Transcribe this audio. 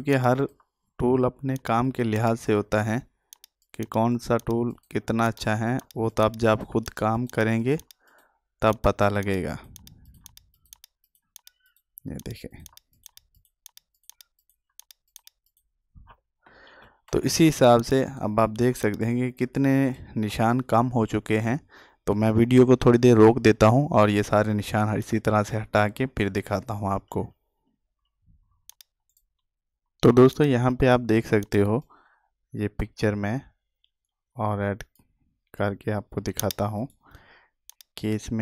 कि हर टूल अपने काम के लिहाज से होता है कि कौन सा टूल कितना अच्छा है, वो तो आप जब खुद काम करेंगे तब पता लगेगा। ये देखें, तो इसी हिसाब से अब आप देख सकते हैं कि कितने निशान कम हो चुके हैं। तो मैं वीडियो को थोड़ी देर रोक देता हूं और ये सारे निशान इसी तरह से हटा के फिर दिखाता हूं आपको। तो दोस्तों यहाँ पे आप देख सकते हो, ये पिक्चर में और ऐड करके आपको दिखाता हूं कि इसमें